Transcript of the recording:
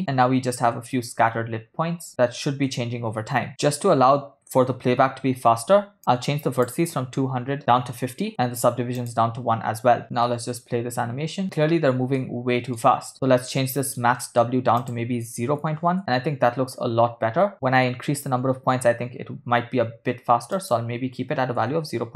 and now we just have a few scattered lit points that should be changing over time. Just to allow for the playback to be faster, I'll change the vertices from 200 down to 50 and the subdivisions down to 1 as well. Now let's just play this animation. Clearly they're moving way too fast. So let's change this max W down to maybe 0.1, and I think that looks a lot better. When I increase the number of points, I think it might be a bit faster, so I'll maybe keep it at a value of 0.1.